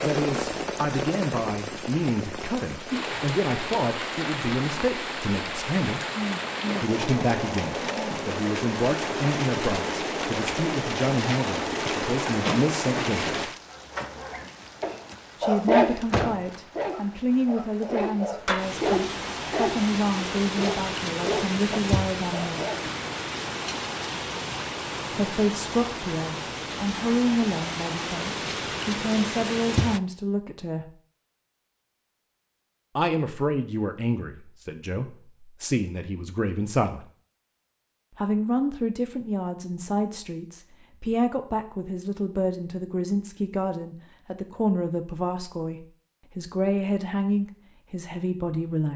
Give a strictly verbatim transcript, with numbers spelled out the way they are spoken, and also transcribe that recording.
That is, I began by meaning to cut him, and then I thought it would be a mistake to make it scandal. He wished him back again, for he was embarked in an enterprise to dispute with Johnny Howard the placing of Miss Saint James. She had now become quiet, and clinging with her little hands to Pierre's coat, sat on his arm gazing about her like some little wild animal. Her face struck Pierre, and hurrying along by the front, he turned several times to look at her. "I am afraid you are angry," said Joe, seeing that he was grave and silent. Having run through different yards and side streets, Pierre got back with his little burden to the Grusínski garden at the corner of the Povarskóy, his gray head hanging, his heavy body relaxed.